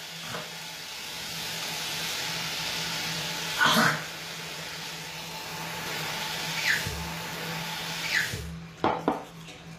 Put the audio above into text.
(no speech)